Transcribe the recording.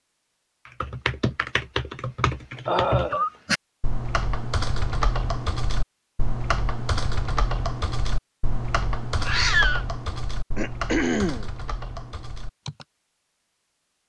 (no speech)